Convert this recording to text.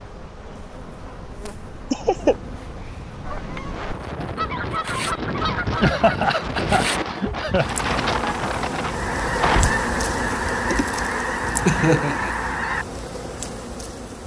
(no speech)